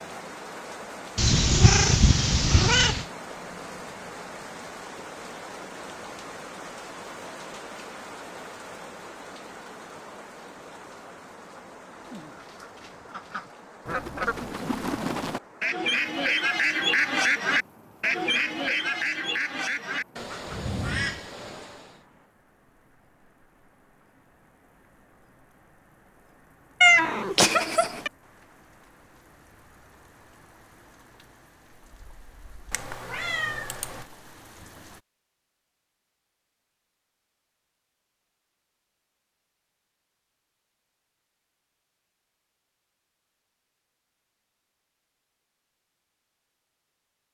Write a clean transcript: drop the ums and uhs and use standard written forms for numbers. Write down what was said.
(no speech)